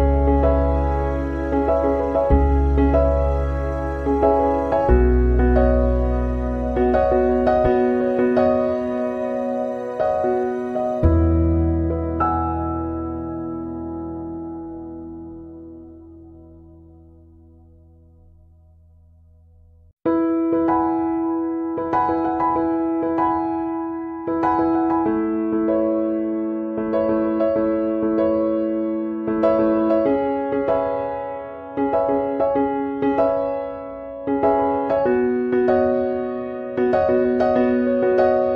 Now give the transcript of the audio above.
(no speech)